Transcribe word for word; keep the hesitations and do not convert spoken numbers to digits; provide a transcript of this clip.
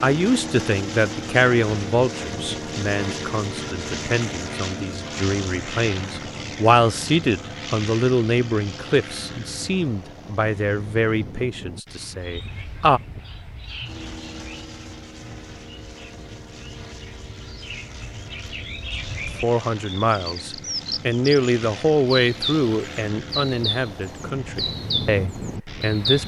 I used to think that the carrion vultures, man's constant dependence on these dreary plains, while seated on the little neighboring cliffs, seemed by their very patience to say, "Ah, four hundred miles, and nearly the whole way through an uninhabited country. Hey, and this